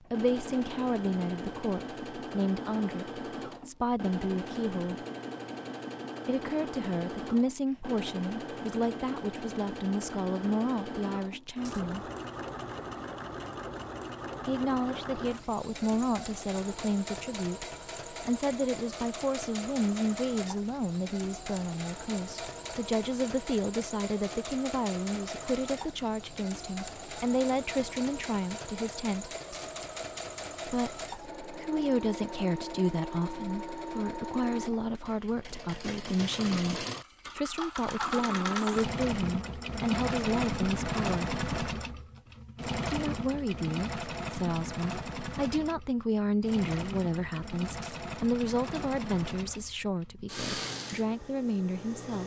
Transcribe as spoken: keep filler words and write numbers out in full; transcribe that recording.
A base and cowardly knight of the court, named Andret, spied them through a keyhole. It occurred to her that the missing portion was like that which was left in the skull of Moraunt, the Irish champion. He acknowledged that he had fought with Moraunt to settle the claim for tribute, and said that it was by force of winds and waves alone that he was thrown on their coast. The judges of the field decided that the King of Ireland was acquitted of the charge against him, and they led Tristram in triumph to his tent. But Coo ee oh doesn't care to do that often, for it requires a lot of hard work to operate the machinery. Tristram fought with Flannery and overthrew him, and held his life in his power. "Do not worry, dear," said Osmond. "I do not think we are in danger, whatever happens, and the result of our adventures is sure to be good." Drank the remainder himself.